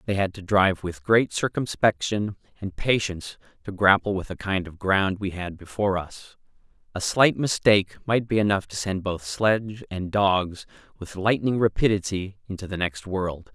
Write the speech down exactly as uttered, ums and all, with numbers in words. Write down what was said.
They had to drive with great circumspection and patience to grapple with the kind of ground we had before us. A slight mistake might be enough to send both sledge and dogs with lightning rapidity into the next world.